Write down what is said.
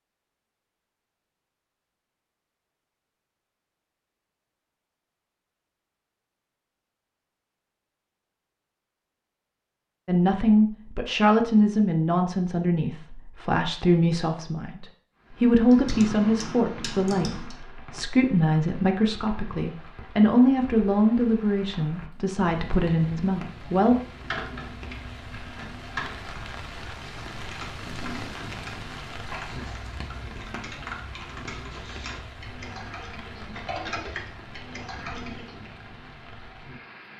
And nothing but charlatanism and nonsense underneath flashed through Miusov's mind. He would hold a piece on his fork to the light, scrutinize it microscopically, and only after long deliberation decide to put it in his mouth. Well,